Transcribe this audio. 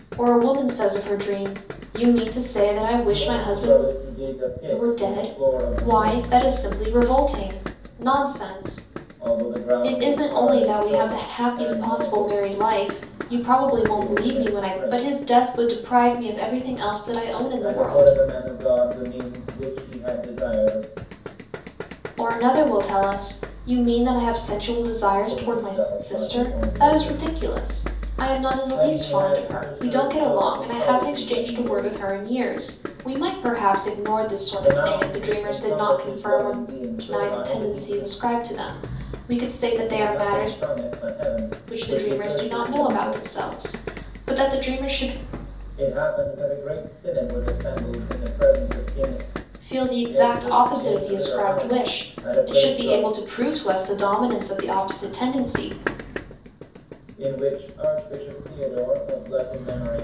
Or a woman says of her dream, "You mean to say that I wish my husband were dead? Why, that is simply revolting. Nonsense. It isn't only that we have the happiest possible married life. You probably won't believe me but his death would deprive me of everything else that I own in the world." Or another will tell us, "You mean that I have sexual desires toward my sister? That is ridiculous. I am not in the least fond of her. We don't get along, and I haven't exchanged a word with her in years." We might perhaps ignore this sort of thing if the dreamers did not confirm or deny the tendencies ascribed to them. We could say that they are matters which the dreamers do not know about themselves, but that the dreamers should feel the exact opposite of the ascribed wish, and should be able to prove to us the dominance of the opposite tendency. In which Archbishop Theodore of blessed memory